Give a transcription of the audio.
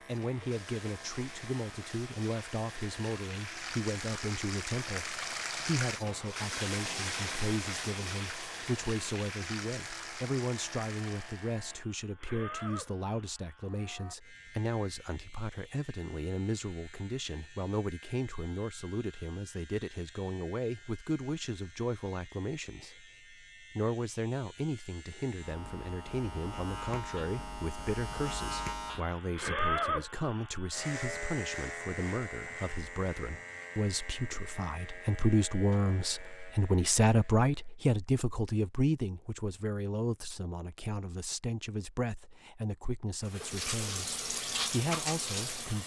And when he had given a treat to the multitude and left off his motoring, he went up into the temple. He had also acclamations and praises given him, which way soever he went, everyone striving with the rest who should appear to use the loudest acclamations. And now was Antipater evidently in a miserable condition, while nobody came to him nor saluted him as they did at his going away, with good wishes of joyful acclamations. Nor was there now anything to hinder them from entertaining him, on the contrary, with bitter curses, while they supposed he was come to receive his punishment for the murder of his brethren, was putrefied, and produced worms. And when he sat upright, he had a difficulty of breathing, which was very loathsome on account of the stench of his breath, and the quickness of its returns. He had also